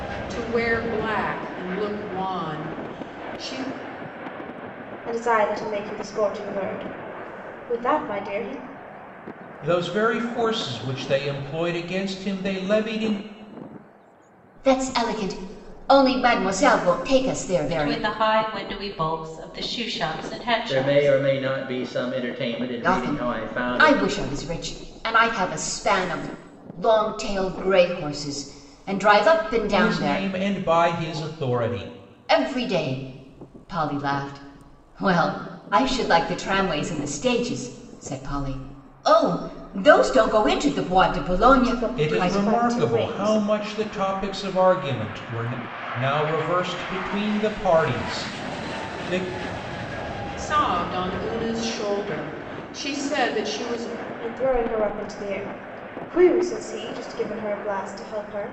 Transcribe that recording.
to wear black and look wan. And it's I that will make you the sporting bird. With that, my dear, those very forces which they employed against him, they levied in... That's elegant. Only Mademoiselle won't take us there very... Between the high, windowy bulks of the shoe shops and hat shops. There may or may not be some entertainment in reading how I found it. I wish I was rich, and I'd have a span of long-tailed gray horses, and drive up and down there. His name and by his authority. Every day. Polly laughed. Well, I should like the tramways and the stages, said Polly. Oh, those don't go into the Bois de Boulogne. It is remarkable how much the topics of argument were now reversed between the parties. They sobbed on Una's shoulder. She said that she was... And throwing her up into the air. Whew, says he, just giving her a blast to help her.